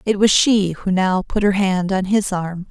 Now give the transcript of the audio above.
It was she who now put her hand on his arm.